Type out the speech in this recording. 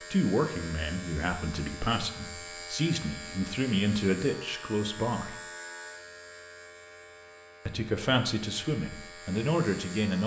2 working men, who happened to be passing, seized me and threw me into a ditch close by. I took a fancy to swimming, and in order to gain an